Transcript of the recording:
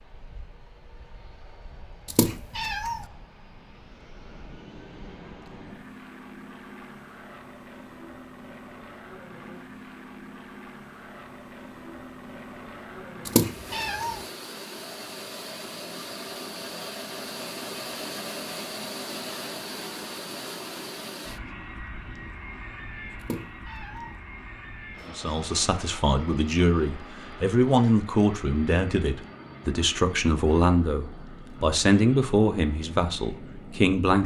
Themselves are satisfied with the jury, everyone in the courtroom doubted it, the destruction of Orlando, by sending before him his vassal, King Blanc.